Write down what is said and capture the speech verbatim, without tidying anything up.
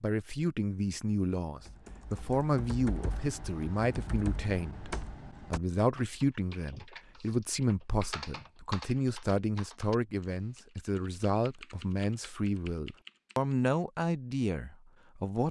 By refuting these new laws, the former view of history might have been retained, but without refuting them, it would seem impossible to continue studying historic events as the result of man's free will. Form no idea of what